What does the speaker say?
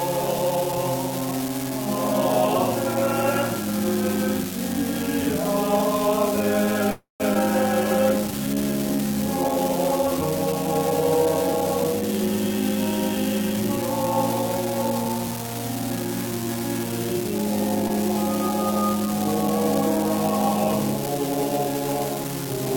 (no speech)